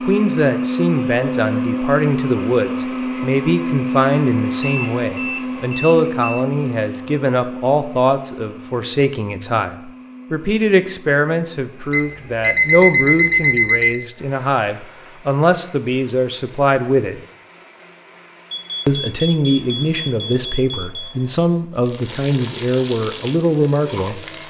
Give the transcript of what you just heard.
Queens that seem bent on departing to the woods may be confined in the same way until the colony has given up all thoughts of forsaking its hive. Repeated experiments have proved that no brood can be raised in a hive unless the bees are supplied with it. Attending the ignition of this paper in some of the kinds of air were a little remarkable.